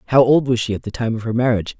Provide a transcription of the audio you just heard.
How old was she at the time of her marriage?